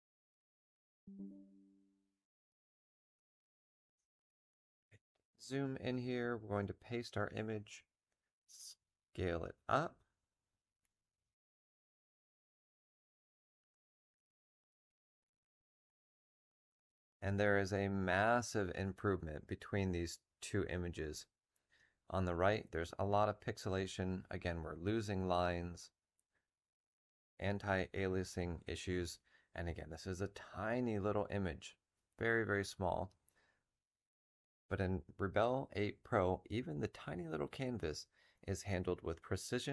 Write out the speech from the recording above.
Zoom in here, we're going to paste our image, scale it up. And there is a massive improvement between these two images. On the right, there's a lot of pixelation. Again, we're losing lines, anti-aliasing issues. And again, this is a tiny little image, very, very small. But in Rebelle 8 Pro, even the tiny little canvas is handled with precision